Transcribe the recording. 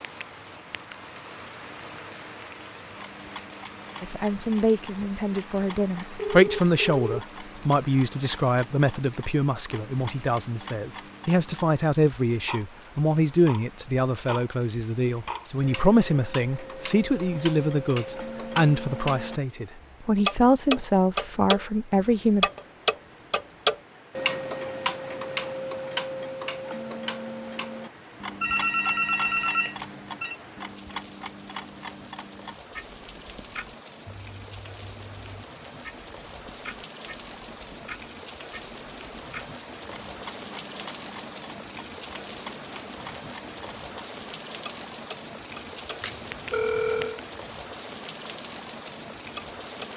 And some bacon intended for her dinner. Raked from the shoulder might be used to describe the method of the pure muscular in what he does and says. He has to fight out every issue, and while he's doing it, the other fellow closes the deal. So when you promise him a thing, see to it that you deliver the goods, and for the price stated. When he felt himself far from every human...